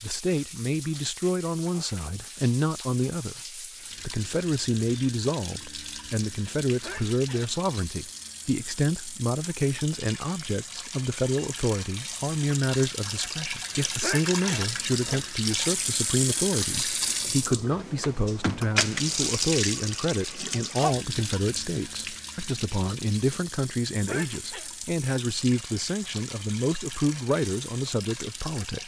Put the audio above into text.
The state may be destroyed on one side and not on the other. The Confederacy may be dissolved, and the Confederates preserve their sovereignty. The extent, modifications, and objects of the federal authority are mere matters of discretion. If a single member should attempt to usurp the supreme authority, he could not be supposed to have an equal authority and credit in all the Confederate states, practiced upon in different countries and ages, and has received the sanction of the most approved writers on the subject of politics.